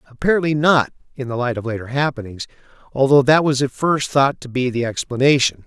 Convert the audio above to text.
Apparently not, in the light of later happenings, although that was at first thought to be the explanation.